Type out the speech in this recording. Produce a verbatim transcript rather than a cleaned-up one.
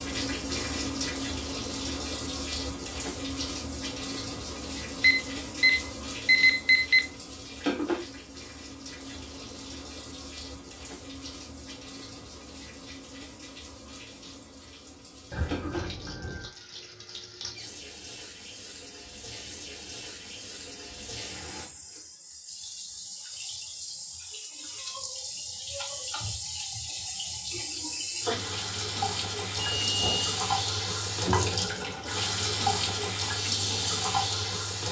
(no speech)